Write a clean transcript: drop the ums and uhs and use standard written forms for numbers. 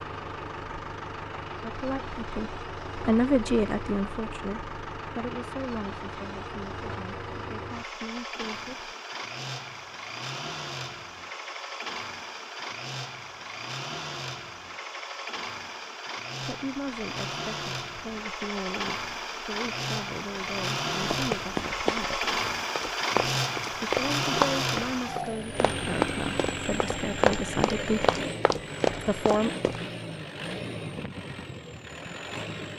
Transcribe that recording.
What polite people. I never jeered at the unfortunate, but it was so long since they had seen the prison that they passed me forward. But you mustn't expect us to play with you all week, for we've travelled all day, and some of us are tired. If you want to go, then I must go with my parents now, said the Scarecrow decidedly. The form